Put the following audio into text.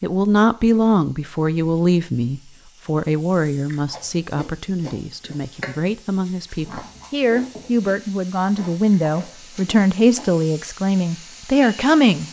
It will not be long before you will leave me, for a warrior must seek opportunities to make him great among his people." Here Hubert, who had gone to the window, returned hastily, exclaiming, "They are coming!"